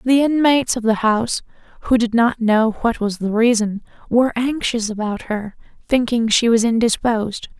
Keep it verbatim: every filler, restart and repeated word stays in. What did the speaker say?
The inmates of the house, who did not know what was the reason, were anxious about her, thinking she was indisposed.